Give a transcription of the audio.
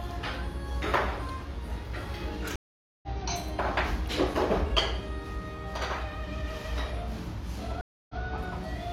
(no speech)